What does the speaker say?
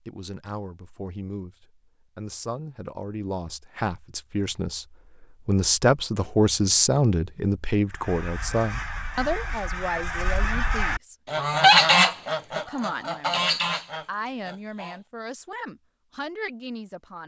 It was an hour before he moved, and the sun had already lost half its fierceness, when the steps of the horses sounded in the paved court outside. Mother, as wisely as you please. Come on, my lord. I am your man for a swim. 100 guineas upon